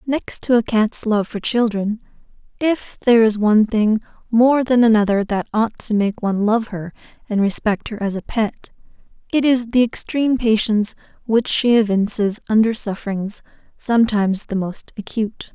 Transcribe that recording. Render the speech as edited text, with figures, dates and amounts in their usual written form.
Next to a cat's love for children, if there is one thing more than another that ought to make one love her and respect her as a pet, it is the extreme patience which she evinces under sufferings, sometimes the most acute.